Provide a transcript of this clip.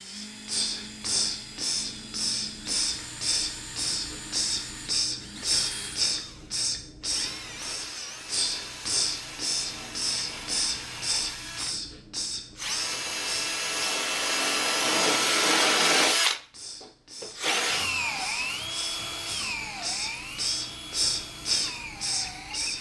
(no speech)